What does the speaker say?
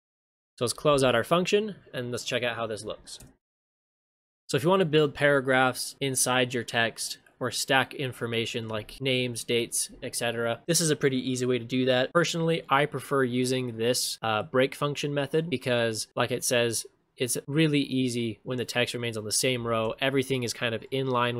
So let's close out our function and let's check out how this looks. So if you want to build paragraphs inside your text or stack information like names, dates, etc., this is a pretty easy way to do that. Personally, I prefer using this break function method because, like it says, it's really easy when the text remains on the same row. Everything is kind of in line